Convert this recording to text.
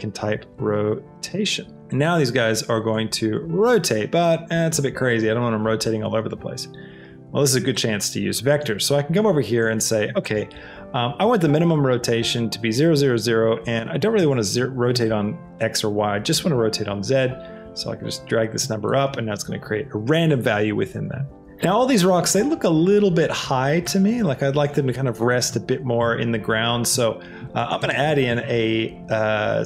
can type rotation. And now these guys are going to rotate, but it's a bit crazy. I don't want them rotating all over the place. Well, this is a good chance to use vectors. So I can come over here and say, okay, I want the minimum rotation to be 0, 0, 0, and I don't really want to rotate on X or Y. I just want to rotate on Z. So I can just drag this number up, and now it's going to create a random value within that. Now all these rocks, they look a little bit high to me. Like I'd like them to kind of rest a bit more in the ground. So I'm going to add in a